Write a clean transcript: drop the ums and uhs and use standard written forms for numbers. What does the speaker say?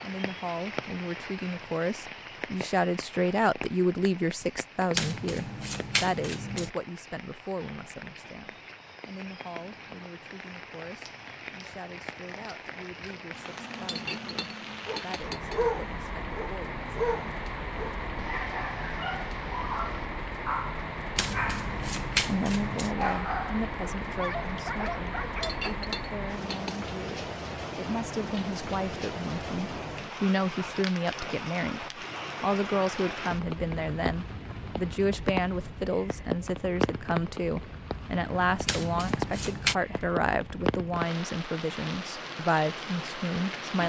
and in the hall, when you were tweaking the chorus, you shouted straight out that you would leave your 6,000 here. That is, with what you spent before, we must understand. And in the hall, when you were tweaking the chorus, you shouted straight out that you would leave your 6,000 here. That is, with what you spent before, we must understand. And then they go away, and the peasant drove home smartly. He had a fair, long beard. It must have been his wife that ruined him. You know he threw me up to get married. All the girls who had come had been there then. The Jewish band with fiddles and zithers had come too, and at last the long-expected cart had arrived with the wines and provisions, revived from swoon, smiling